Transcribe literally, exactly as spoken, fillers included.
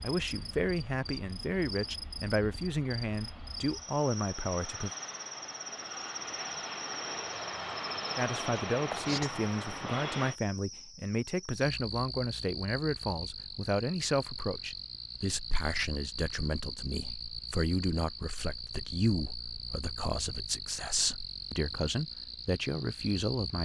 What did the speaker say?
I wish you very happy and very rich, and by refusing your hand, do all in my power to satisfy the delicacy of your feelings with regard to my family, and may take possession of Longbourn Estate whenever it falls, without any self-reproach. This passion is detrimental to me, for you do not reflect that you are the cause of its success. Dear cousin, that your refusal of my